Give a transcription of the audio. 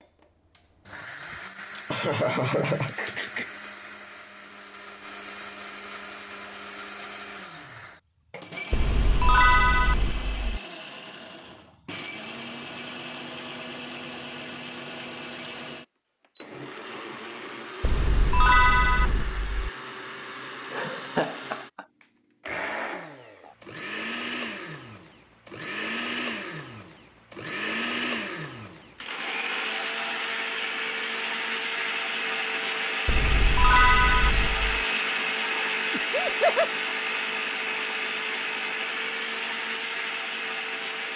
(no speech)